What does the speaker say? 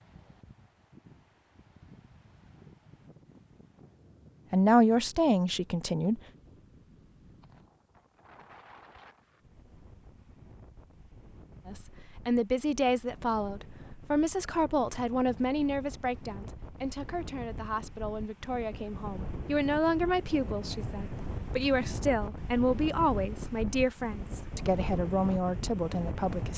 "And now you're staying," she continued. And the busy days that followed, for Mrs. Carr-Boldt had one of many nervous breakdowns and took her turn at the hospital when Victoria came home. "You are no longer my pupils," she said, "but you are still, and will be always, my dear friends." To get ahead of Romeo or Tybalt in the public